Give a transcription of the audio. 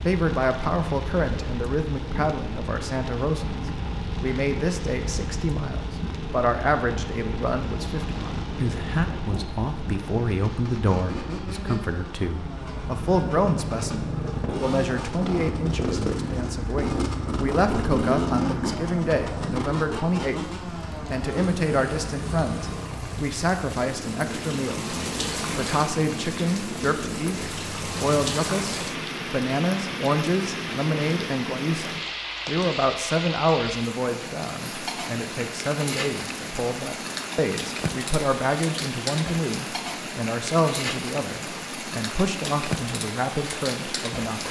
favored by a powerful current and the rhythmic paddling of our Santa Rosans. We made this day 60 miles, but our average daily run was 50 miles. His hat was off before he opened the door, his comforter too. A full-grown specimen will measure 28 inches in expansive weight. We left Coca on Thanksgiving Day, November 28th, and to imitate our distant friends, we sacrificed an extra meal. Fricasseed chicken, jerked beef, boiled yuccas, bananas, oranges, lemonade, and guayusa. We were about 7 hours in the voyage down, and it takes 7 days to pull back. We put our baggage into one canoe, and ourselves into the other, and pushed off into the rapid current of the Napo.